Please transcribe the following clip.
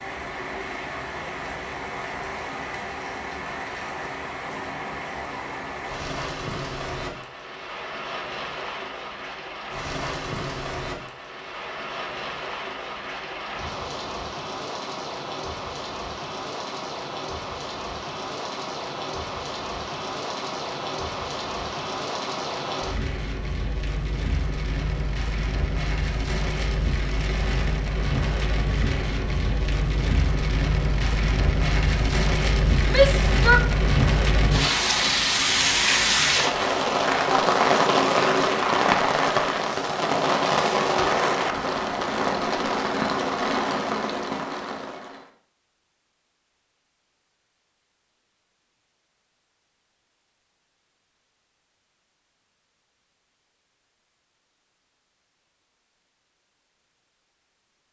(no speech)